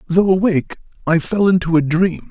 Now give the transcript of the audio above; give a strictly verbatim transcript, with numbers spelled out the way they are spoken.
Though awake, I fell into a dream.